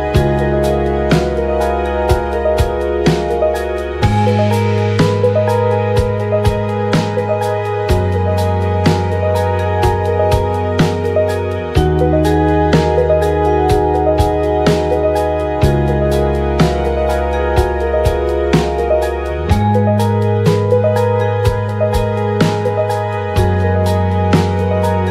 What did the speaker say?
(no speech)